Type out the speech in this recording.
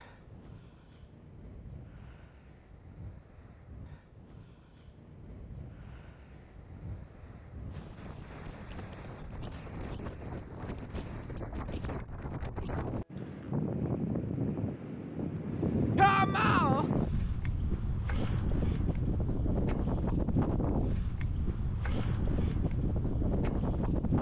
Come on!